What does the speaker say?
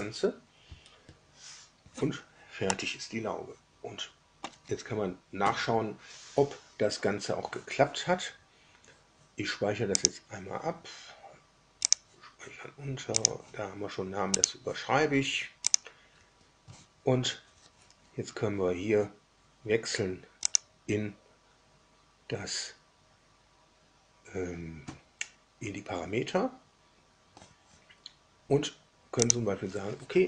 Und fertig ist die Lauge. Und jetzt kann man nachschauen, ob das Ganze auch geklappt hat. Ich speichere das jetzt einmal ab. Speichern unter. Da haben wir schon einen Namen, das überschreibe ich. Und jetzt können wir hier wechseln in die Parameter und können zum Beispiel sagen, okay,